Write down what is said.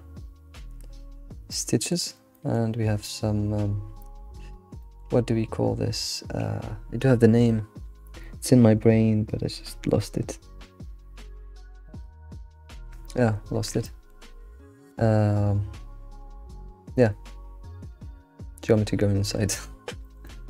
stitches, and we have some what do we call this? I do have the name. It's in my brain, but I just lost it. Yeah, lost it. Yeah, geometry going inside.